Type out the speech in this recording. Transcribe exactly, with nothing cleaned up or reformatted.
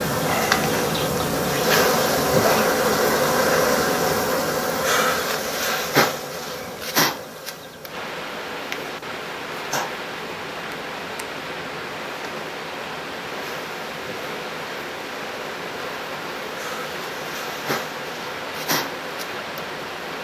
(no speech)